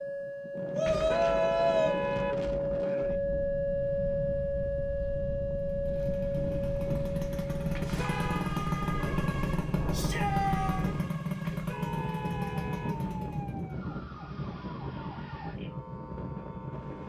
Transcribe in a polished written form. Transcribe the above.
(no speech)